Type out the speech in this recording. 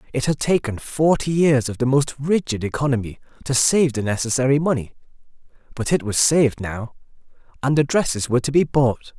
It had taken 40 years of the most rigid economy to save the necessary money. But it was saved now, and the dresses were to be bought.